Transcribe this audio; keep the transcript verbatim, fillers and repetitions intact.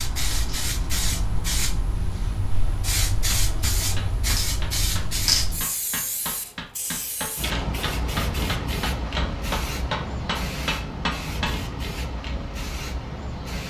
(no speech)